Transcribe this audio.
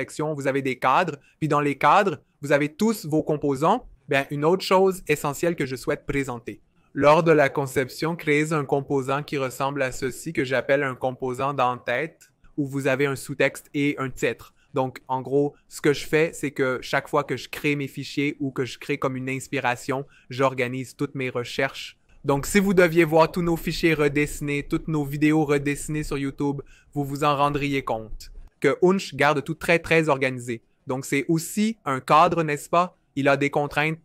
vous avez des cadres, puis dans les cadres, vous avez tous vos composants. Bien, une autre chose essentielle que je souhaite présenter. Lors de la conception, créez un composant qui ressemble à ceci, que j'appelle un composant d'en-tête, où vous avez un sous-texte et un titre. Donc, en gros, ce que je fais, c'est que chaque fois que je crée mes fichiers ou que je crée comme une inspiration, j'organise toutes mes recherches. Donc, si vous deviez voir tous nos fichiers redessinés, toutes nos vidéos redessinées sur YouTube, vous vous en rendriez compte que Wunsch garde tout très, très organisé. Donc, c'est aussi un cadre, n'est-ce pas? Il a des contraintes